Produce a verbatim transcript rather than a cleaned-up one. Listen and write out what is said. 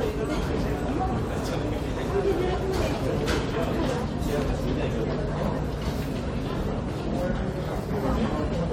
(no speech)